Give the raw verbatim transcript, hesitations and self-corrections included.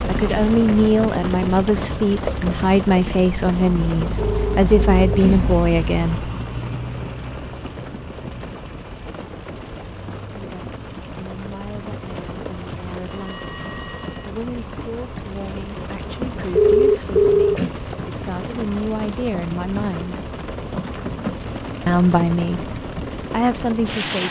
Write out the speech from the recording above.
I could only kneel at my mother's feet and hide my face on her knees, as if I had been a boy again. Miles ahead in the air of London, the women's course warning actually proved useful to me. It started a new idea in my mind. Down by me. I have something to say